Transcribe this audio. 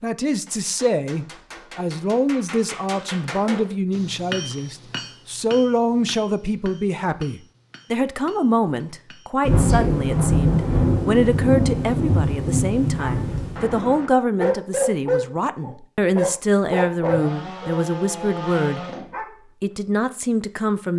That is to say, as long as this arch and bond of union shall exist, so long shall the people be happy. There had come a moment, quite suddenly it seemed, when it occurred to everybody at the same time that the whole government of the city was rotten. In the still air of the room, there was a whispered word. It did not seem to come from